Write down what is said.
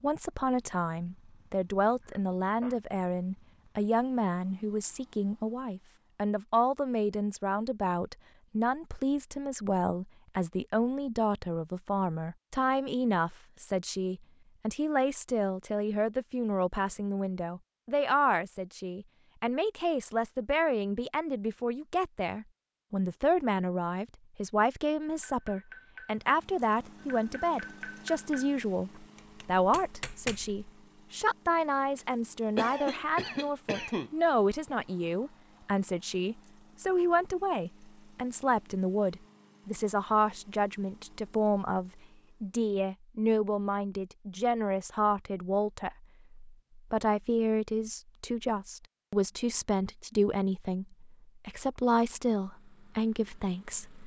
Once upon a time there dwelt in the land of Erin a young man who was seeking a wife, and of all the maidens round about none pleased him as well as the only daughter of a farmer. "Time enough," said she, and he lay still till he heard the funeral passing the window. "They are," said she, "and make haste lest the burying be ended before you get there." When the third man arrived his wife gave him his supper, and after that he went to bed, just as usual. "Thou art," said she. "Shut thine eyes and stir neither hand nor foot." "No, it is not you," answered she. So he went away and slept in the wood. This is a harsh judgment to form of dear, noble-minded, generous-hearted Walter, but I fear it is too just. He was too spent to do anything except lie still and give thanks.